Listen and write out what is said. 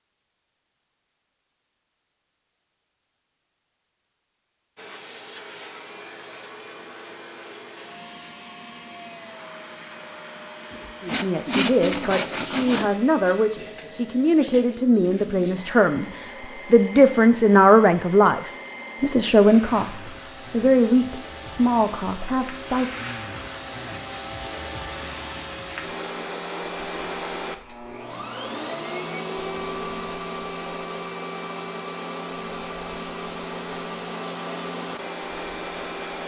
Yes, she did, but she had another which she communicated to me in the plainest terms. The difference in our rank of life. Mrs. Sherwin coughed. A very weak, small cough, half stifled.